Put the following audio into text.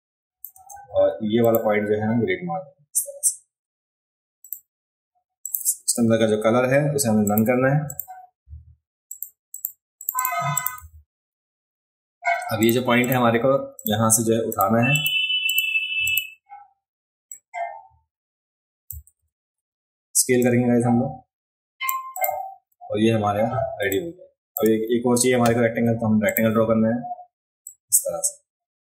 और ये वाला पॉइंट जो है हम ग्रिड मार देंगे इस तरह से। इसके अंदर का जो कलर है उसे हमें रन करना है। अब ये जो पॉइंट है हमारे को यहां से जो है उठाना है। स्केल करेंगे गाइस हम लोग, और ये हमारे रेडी हो गया। अब एक और चाहिए हमारे को रेक्टेंगल, तो हम रेक्टेंगल ड्रॉ करना है इस तरह से।